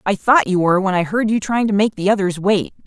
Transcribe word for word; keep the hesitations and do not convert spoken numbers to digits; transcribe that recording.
I thought you were when I heard you trying to make the others wait.